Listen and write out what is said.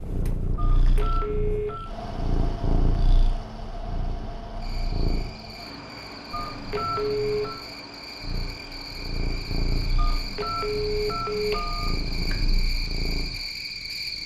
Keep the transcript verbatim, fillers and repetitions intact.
(no speech)